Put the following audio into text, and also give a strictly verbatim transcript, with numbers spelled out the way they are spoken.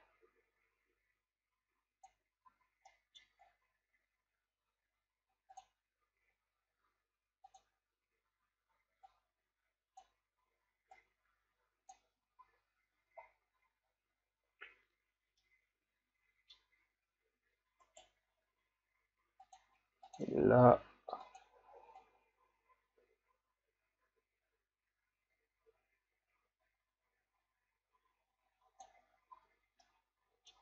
لا